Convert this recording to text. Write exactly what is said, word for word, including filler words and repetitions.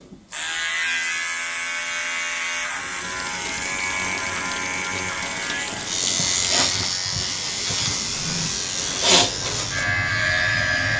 (no speech)